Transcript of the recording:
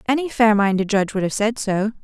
Any fair-minded judge would have said so.